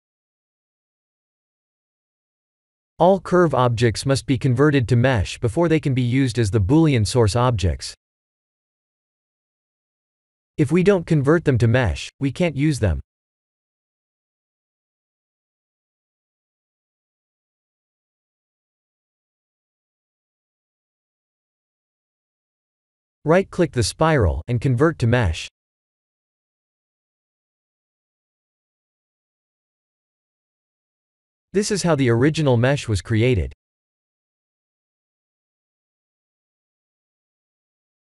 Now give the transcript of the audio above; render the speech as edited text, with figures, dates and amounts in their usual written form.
All curve objects must be converted to mesh before they can be used as the Boolean source objects. If we don't convert them to mesh, we can't use them. Right-click the spiral and convert to mesh. This is how the original mesh was created.